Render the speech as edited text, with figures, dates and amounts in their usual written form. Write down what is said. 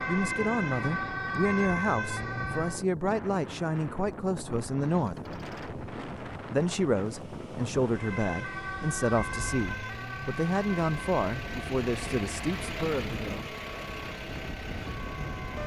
We must get on, Mother. We are near a house, for I see a bright light shining quite close to us in the north. Then she rose and shouldered her bag and set off to sea, but they hadn't gone far before there stood a steep spur of the hill.